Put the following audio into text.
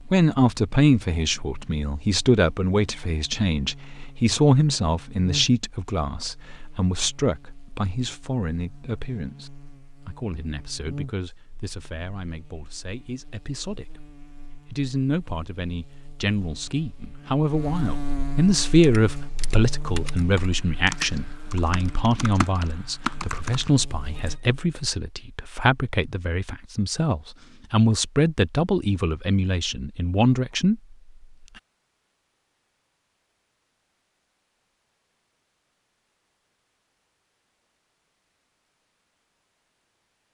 When, after paying for his short meal, he stood up and waited for his change, he saw himself in the sheet of glass and was struck by his foreign appearance. I call it an episode because this affair, I make bold to say, is episodic. It is in no part of any general scheme, however wild. In the sphere of political and revolutionary action, relying partly on violence, the professional spy has every facility to fabricate the very facts themselves, and will spread the double evil of emulation in one direction